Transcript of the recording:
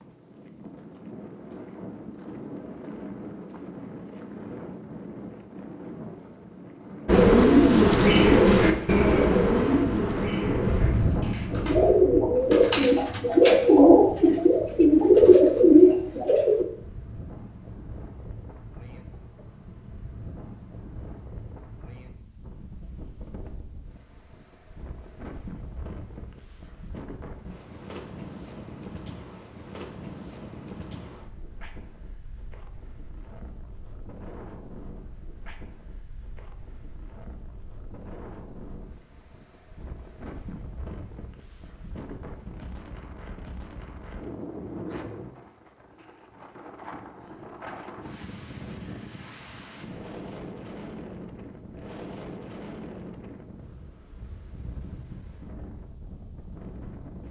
(no speech)